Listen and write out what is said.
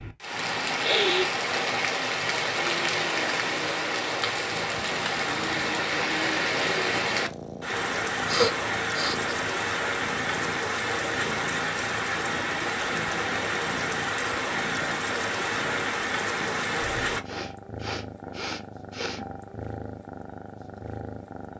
(no speech)